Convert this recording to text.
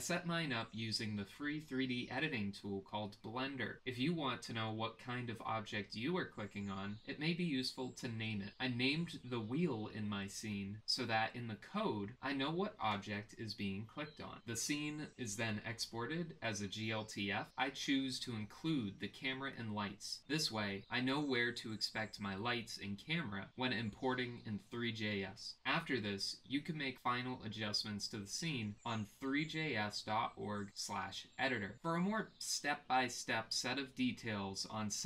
set mine up using the free 3D editing tool called Blender. If you want to know what kind of object you are clicking on, it may be useful to name it. I named the wheel in my scene so that in the code, I know what object is being clicked on. The scene is then exported as a GLTF. I choose to include the camera and lights. This way, I know where to expect my lights and camera when importing in Three.js. After this, you can make final adjustments to the scene on Three.js.org/editor. For a more step-by-step set of details on